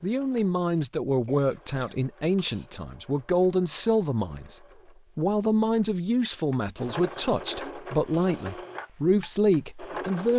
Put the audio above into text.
The only mines that were worked out in ancient times were gold and silver mines, while the mines of useful metals were touched, but lightly. Roofs leak, and